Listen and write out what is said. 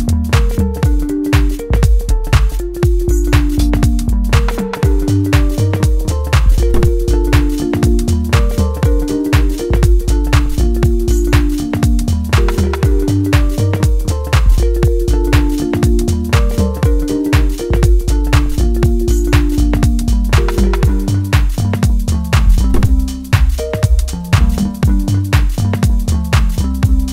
(no speech)